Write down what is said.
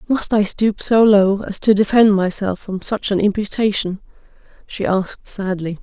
"Must I stoop so low as to defend myself from such an imputation?" she asked sadly.